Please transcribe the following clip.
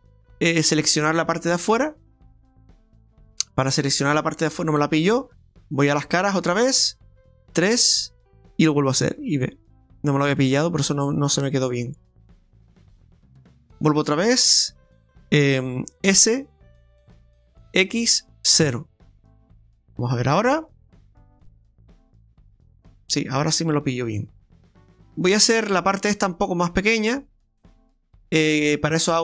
seleccionar la parte de afuera. Para seleccionar la parte de afuera no me la pillo. Voy a las caras otra vez. 3. Y lo vuelvo a hacer. Y ve. No me lo había pillado, por eso no se me quedó bien. Vuelvo otra vez. S. X. 0. Vamos a ver ahora. Sí, ahora sí me lo pillo bien. Voy a hacer la parte esta un poco más pequeña. Para eso hago